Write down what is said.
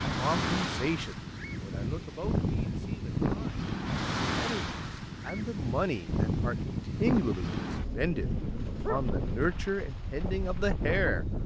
Compensation. When I look about me and see the time, and the money that are continually expended upon the nurture and tending of the hair